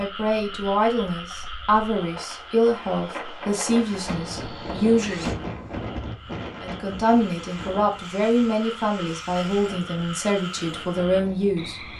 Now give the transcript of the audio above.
a prey to idleness, avarice, ill health, lasciviousness, usury, and contaminate and corrupt very many families by holding them in servitude for their own use.